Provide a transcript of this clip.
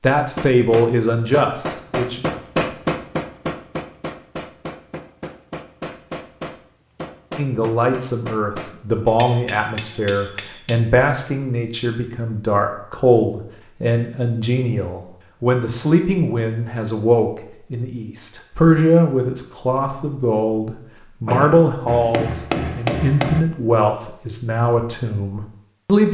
That fable is unjust, which the lights of earth, the balmy atmosphere, and basking nature become dark, cold, and ungenial, when the sleeping wind has awoke in the east. Persia, with its cloth of gold, marble halls, and infinite wealth, is now a tomb.